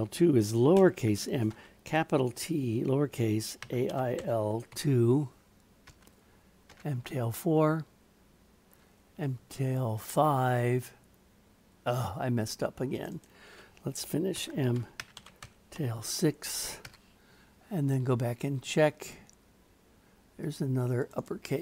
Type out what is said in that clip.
L2 is lowercase m, capital T, lowercase AIL2, MTAL4, MTAL5. Oh, I messed up again. Let's finish MTAL6 and then go back and check. There's another uppercase.